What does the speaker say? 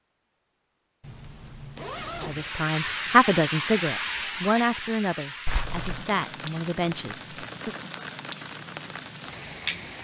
All this time, half a dozen cigarettes, one after another, as he sat on one of the benches.